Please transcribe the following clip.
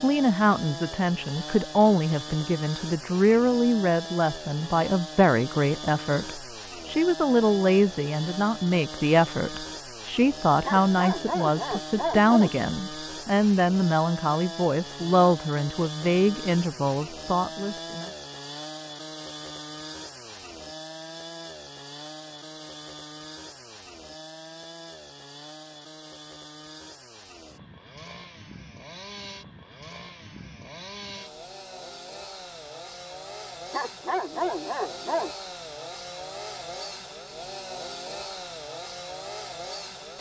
Lena Houghton's attention could only have been given to the drearily read lesson by a very great effort. She was a little lazy and did not make the effort. She thought how nice it was to sit down again, and then the melancholy voice lulled her into a vague interval of thoughtless